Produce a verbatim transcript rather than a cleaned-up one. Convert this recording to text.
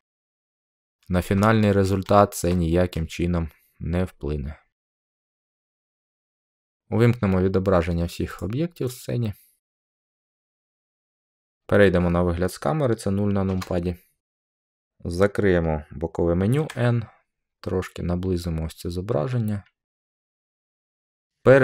На фінальний результат це ніяким чином не вплине. Увімкнемо відображення всіх об'єктів в сцені. Перейдемо на вигляд з камери, це нуль на нумпаді. Закриємо бокове меню N, трошки наблизимо ось це зображення.